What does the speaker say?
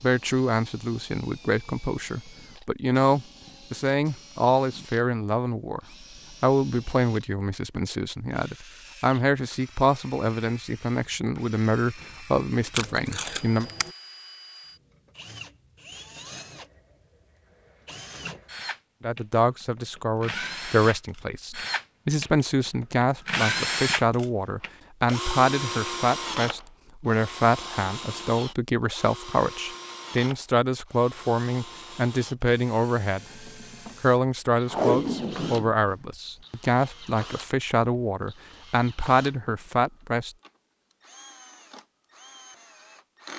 Very true, answered Lucian with great composure. But you know the saying, all is fair in love and war. I will be plain with you, Mrs. Bensusan, he added. I am here to seek possible evidence in connection with the murder of Mr. Vrain. That the dogs have discovered their resting place. Mrs. Bensusan gasped like a fish out of water, and patted her fat breast with her fat hand as though to give herself courage. Thin stratus cloud forming and dissipating overhead. Curling stratus clouds over Erebus. Gasped like a fish out of water, and patted her fat breast